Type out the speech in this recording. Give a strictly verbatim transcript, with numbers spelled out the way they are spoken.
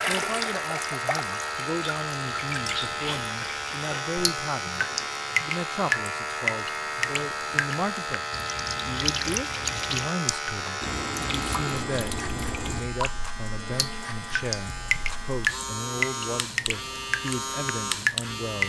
So if I were to ask his highness to go down on his knees before me in that very tavern, the metropolis it's called, or in the marketplace, you would do it? Behind this table, you've seen a bed, made up on a bench and a chair, post and an old wadded book. He was evidently unwell